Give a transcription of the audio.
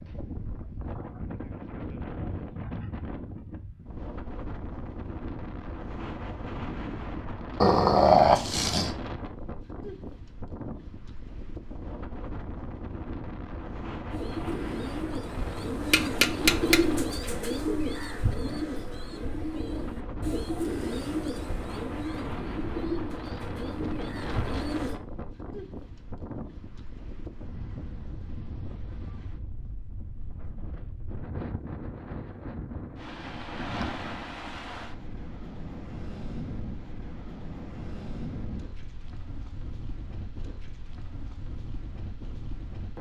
(no speech)